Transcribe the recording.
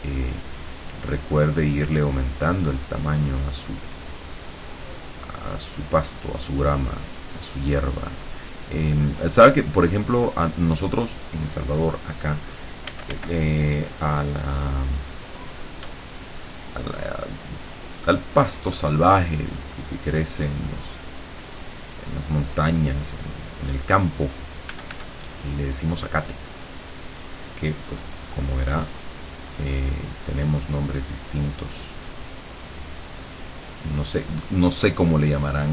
recuerde irle aumentando el tamaño a su pasto, a su grama, a su hierba. Sabe que, por ejemplo, nosotros en El Salvador, acá, al pasto salvaje que crece en las montañas, en el campo, le decimos zacate, que, pues, como verá, tenemos nombres distintos. No sé cómo le llamarán